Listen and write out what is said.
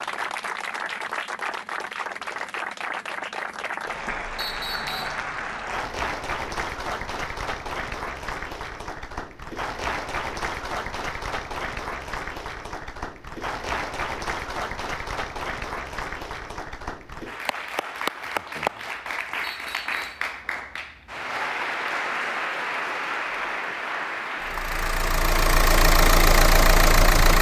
(no speech)